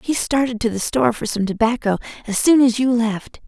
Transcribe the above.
He started to the store for some tobacco as soon as you left.